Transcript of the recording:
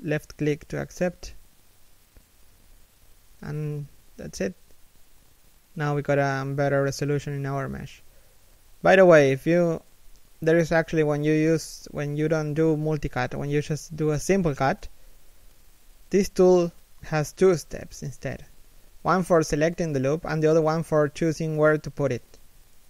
left click to accept, and that's it. Now we got a better resolution in our mesh. By the way, there is actually when you don't do multicut, when you just do a simple cut, this tool has 2 steps instead. One for selecting the loop and the other one for choosing where to put it.